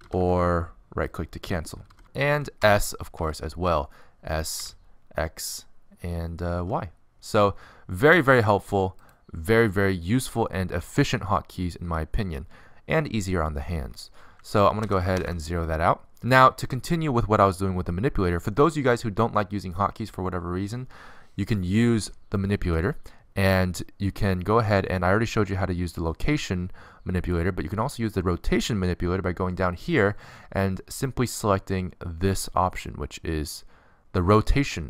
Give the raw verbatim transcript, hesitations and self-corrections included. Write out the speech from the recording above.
or right click to cancel. And S, of course, as well. S, X, and uh, Y. So very, very helpful, very, very useful and efficient hotkeys in my opinion, and easier on the hands. So I'm going to go ahead and zero that out. Now, to continue with what I was doing with the manipulator, for those of you guys who don't like using hotkeys for whatever reason, you can use the manipulator, and you can go ahead, and I already showed you how to use the location manipulator, but you can also use the rotation manipulator by going down here and simply selecting this option, which is the rotation